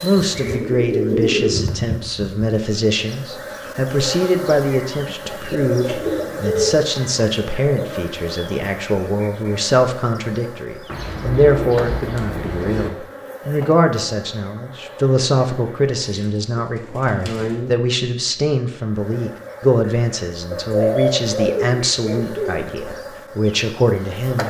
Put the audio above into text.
Most of the great ambitious attempts of metaphysicians have proceeded by the attempt to prove that such and such apparent features of the actual world were self-contradictory, and therefore could not be real. In regard to such knowledge, philosophical criticism does not require that we should abstain from belief. Goal advances until he reaches the absolute idea, which, according to him,